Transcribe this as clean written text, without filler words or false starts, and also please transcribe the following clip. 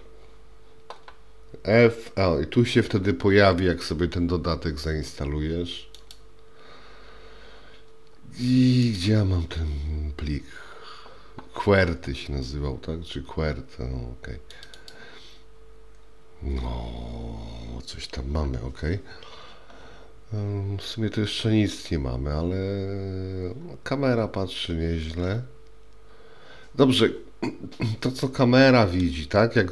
i tu się wtedy pojawi, jak sobie ten dodatek zainstalujesz. I gdzie ja mam ten plik? QWERTY się nazywał, tak? Czy QWERTY? No, okej. No, coś tam mamy, okej. W sumie to jeszcze nic nie mamy, ale kamera patrzy nieźle. Dobrze, to co kamera widzi, tak? Jak